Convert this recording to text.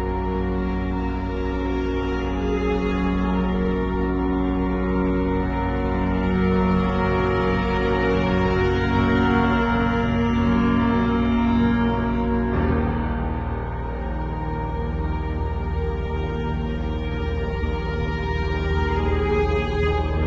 (no speech)